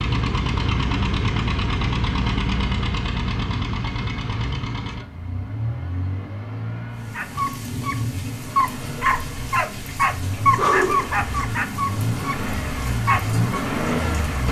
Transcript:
(no speech)